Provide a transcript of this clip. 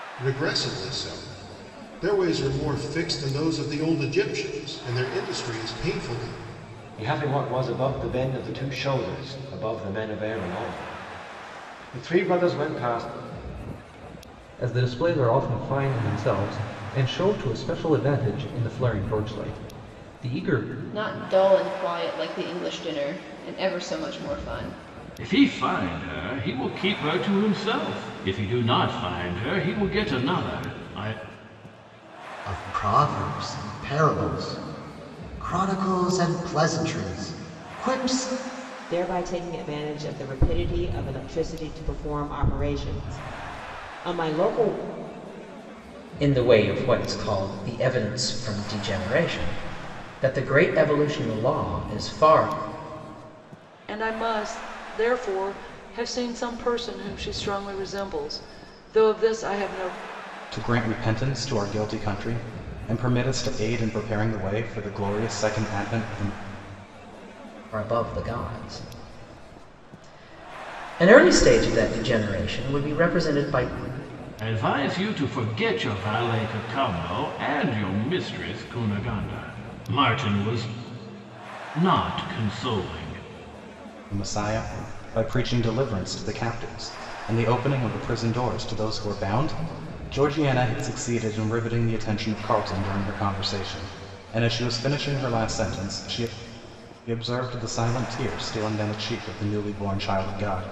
and aggressively so. Their ways are more fixed than those of the old Egyptians, and their industry is painful. He having what was above the bend of the 2 shoulders, above the men of Aaron all. The 3 brothers went past them. As the displays are often fine in themselves, and show to a special advantage in the flaring torchlight. The eager... Not dull and quiet like the English dinner, and ever so much more fun. If he find her, he will keep her to himself. If he do not find her, he will get another. Of proverbs and parables, chronicles and pleasantries, quips, thereby taking advantage of the rapidity of electricity to perform operations. On my local... In the way of what is called the evidence from degeneration, that the great evolution of law is far... And I must, therefore, have seen some person whom she strongly resembles, though of this I have no... To grant repentance to our guilty country, and permit us to aid in preparing the way for the glorious second advent of the... Or above the gods. An early stage of that degeneration would be represented by... I advise you to forget your valet Cacambo and your mistress Cunegonde. Martin was not consoling. The Messiah, by preaching deliverance to the captives, and the opening of the prison doors to those who were bound, Georgiana had succeeded in riveting the attention of Carlton during her conversation, and as she was finishing her last sentence, she observed the silent tear stealing down the cheek of the newly born child of God.